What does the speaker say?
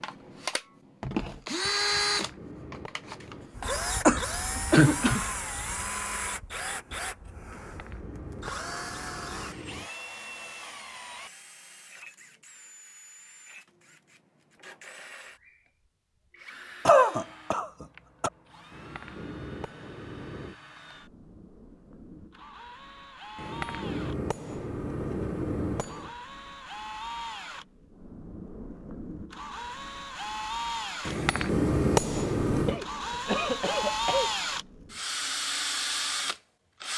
(no speech)